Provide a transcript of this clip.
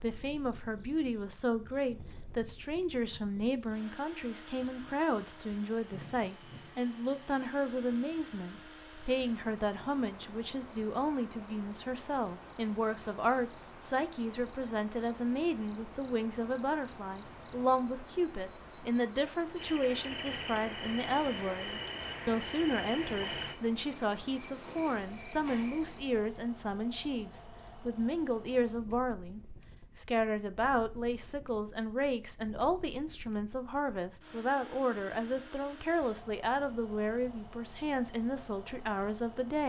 The fame of her beauty was so great that strangers from neighboring countries came in crowds to enjoy the sight, and looked on her with amazement, paying her that homage which is due only to Venus herself. In works of art Psyche is represented as a maiden with the wings of a butterfly, along with Cupid, in the different situations described in the allegory. No sooner entered than she saw heaps of corn, some in loose ears and some in sheaves, with mingled ears of barley. Scattered about lay sickles and rakes and all the instruments of harvest, without order, as if thrown carelessly out of the weary reaper's hands in the sultry hours of the day.